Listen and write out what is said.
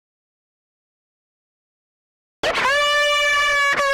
(no speech)